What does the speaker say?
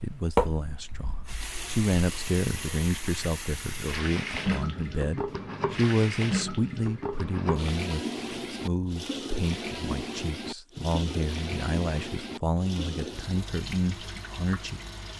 It was the last straw. She ran upstairs, arranged herself deferentially on her bed. She was a sweetly pretty woman with smooth pink and white cheeks, long hair, and eyelashes falling like a tiny curtain on her cheek.